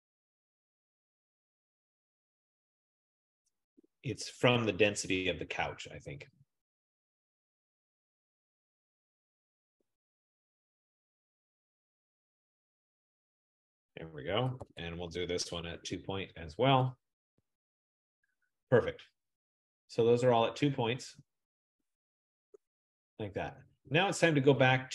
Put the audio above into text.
It's from the density of the couch, I think. There we go. And we'll do this one at 2 point as well. Perfect. So those are all at 2 points. Like that. Now it's time to go back